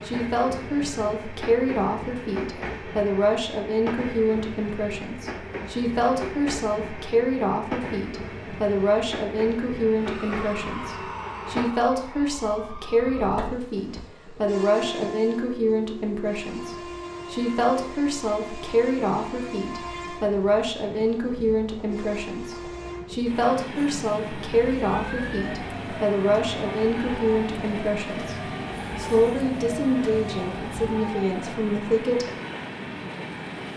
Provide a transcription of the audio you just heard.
She felt herself carried off her feet by the rush of incoherent impressions. She felt herself carried off her feet by the rush of incoherent impressions. She felt herself carried off her feet by the rush of incoherent impressions. She felt herself carried off her feet by the rush of incoherent impressions. She felt herself carried off her feet by the rush of incoherent impressions. Slowly disengaging its significance from the thicket